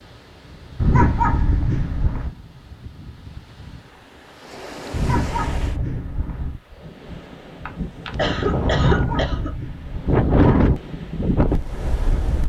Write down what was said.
(no speech)